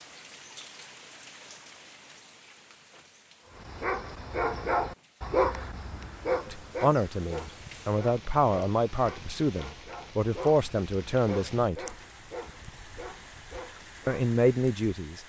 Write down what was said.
Honor to me, and without power on my part to pursue them, or to force them to return this night. In maidenly duties,